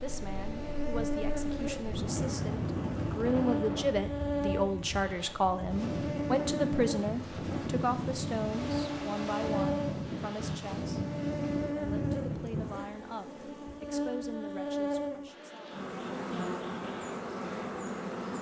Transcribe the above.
This man, who was the executioner's assistant, groom of the gibbet, the old charters call him, went to the prisoner, took off the stones, one by one, from his chest, and lifted the plate of iron up, exposing the wretch's crushed